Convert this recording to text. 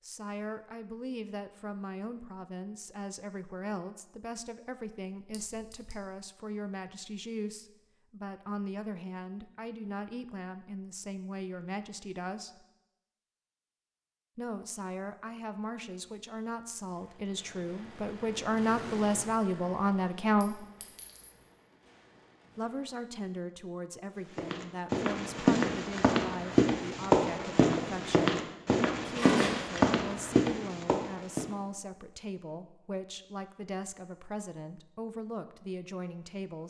Sire, I believe that from my own province, as everywhere else, the best of everything is sent to Paris for your Majesty's use. But on the other hand, I do not eat lamb in the same way your Majesty does. No, sire, I have marshes which are not salt, it is true, but which are not the less valuable on that account. Lovers are tender towards everything that forms part of the daily life of the object of their affection. King Wilfred was seated alone at a small separate table, which, like the desk of a president, overlooked the adjoining tables